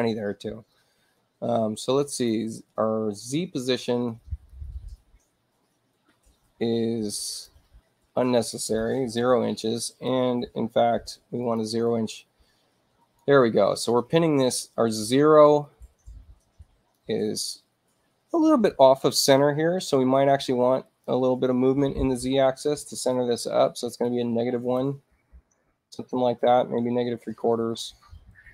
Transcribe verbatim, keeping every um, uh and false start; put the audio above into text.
money there too. Um, so let's see. Our Z position is unnecessary, zero inches. And in fact, we want a zero inch. There we go. So we're pinning this. Our zero is a little bit off of center here. So we might actually want a little bit of movement in the Z axis to center this up. So it's going to be a negative one, something like that, maybe negative three quarters.